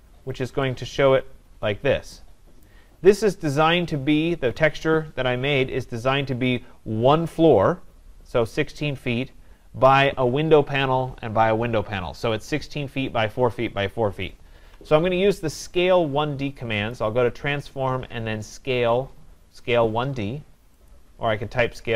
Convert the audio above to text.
which is going to show it like this. This is designed to be, the texture that I made is designed to be one floor, so 16 feet, by a window panel and by a window panel. So it's 16 feet by 4 feet by 4 feet. So I'm going to use the scale 1D command. So I'll go to transform and then scale 1D, or I could type scale